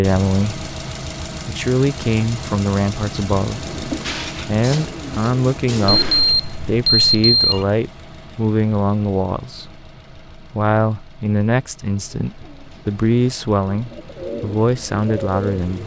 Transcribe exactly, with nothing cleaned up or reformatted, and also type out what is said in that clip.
Emily. It surely came from the ramparts above. And, on looking up, they perceived a light moving along the walls. While, in the next instant, the breeze swelling, the voice sounded louder than